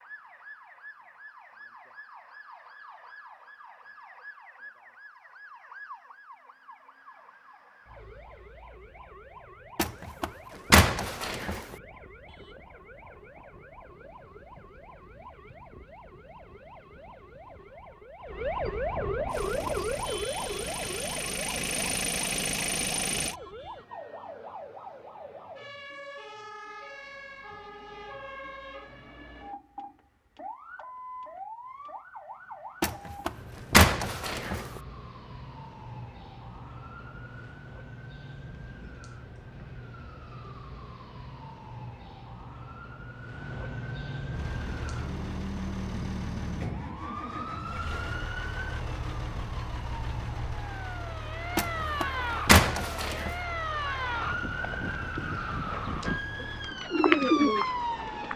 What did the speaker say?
(no speech)